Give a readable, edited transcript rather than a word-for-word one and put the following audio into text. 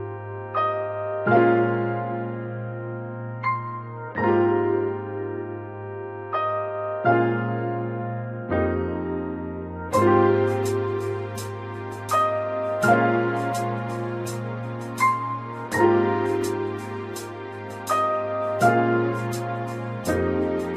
(no speech)